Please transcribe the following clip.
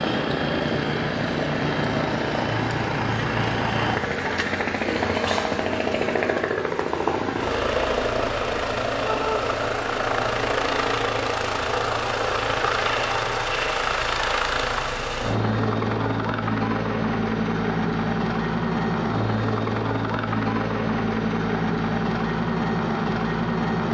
(no speech)